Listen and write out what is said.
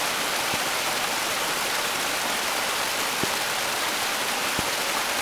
(no speech)